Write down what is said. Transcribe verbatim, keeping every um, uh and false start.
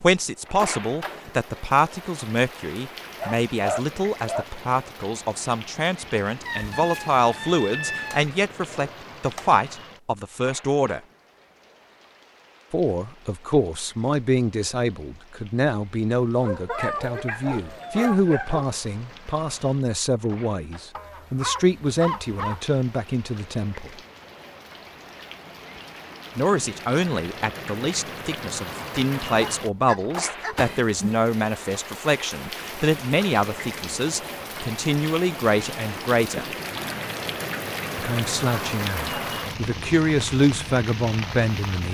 whence it's possible that the particles of mercury may be as little as the particles of some transparent and volatile fluids, and yet reflect the fight of the first order. For, of course, my being disabled could now be no longer kept out of view. Few who were passing passed on their several ways, and the street was empty when I turned back into the temple. Nor is it only at the least thickness of thin plates or bubbles that there is no manifest reflection, but at many other thicknesses, continually greater and greater. I came slouching out, with a curious loose vagabond bend in the knee.